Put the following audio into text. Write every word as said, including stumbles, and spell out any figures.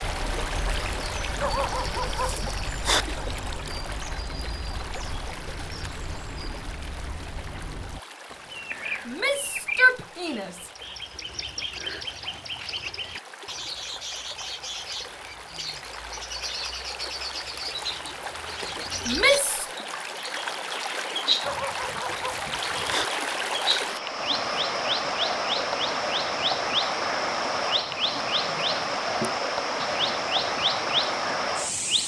Mister Penis. Miss